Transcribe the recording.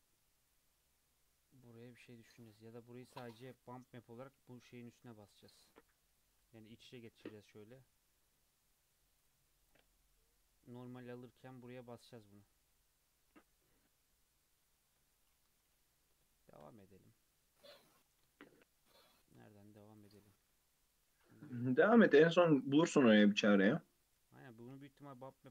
Buraya bir şey düşüneceğiz. Ya da burayı sadece bump map olarak bu şeyin üstüne basacağız. Yani iç içe getireceğiz şöyle. Normal alırken buraya basacağız bunu. Devam edelim. Nereden devam edelim? Devam et. En son bulursun oraya bir çare ya. Aynen. Bunu büyük ihtimal bump